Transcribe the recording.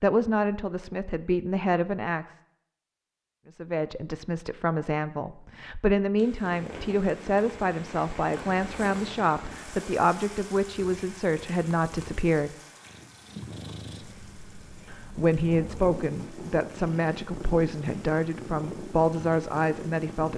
That was not until the smith had beaten the head of an axe of edge and dismissed it from his anvil. But in the meantime, Tito had satisfied himself by a glance round the shop that the object of which he was in search had not disappeared. When he had spoken, that some magical poison had darted from Baldassar's eyes and that he felt